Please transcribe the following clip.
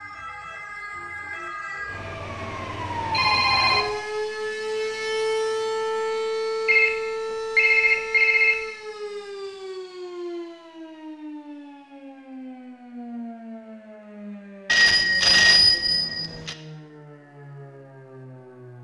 (no speech)